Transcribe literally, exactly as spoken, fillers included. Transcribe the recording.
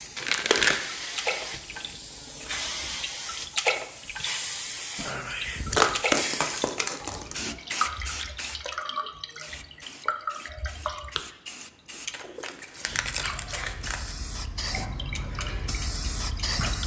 (no speech)